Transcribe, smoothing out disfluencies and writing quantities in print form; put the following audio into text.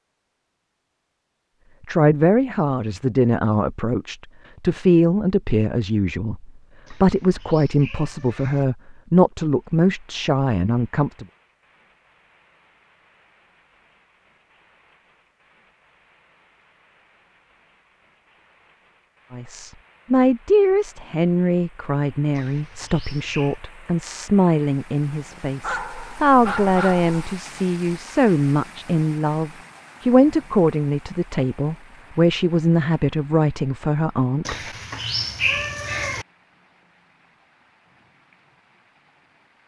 Tried very hard as the dinner hour approached to feel and appear as usual, but it was quite impossible for her not to look most shy and uncomfortable. "My dearest Henry," cried Mary, stopping short and smiling in his face, "how glad I am to see you so much in love." He went accordingly to the table, where she was in the habit of writing for her aunt.